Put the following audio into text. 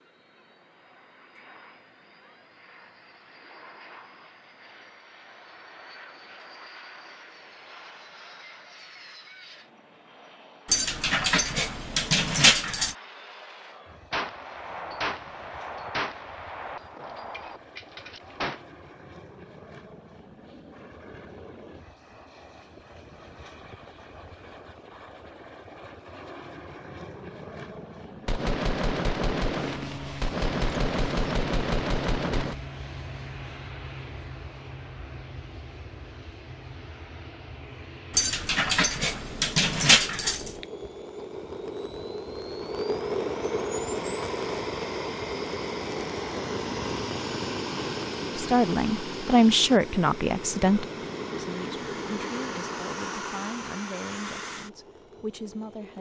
Startling, but I'm sure it cannot be accident. Which his mother had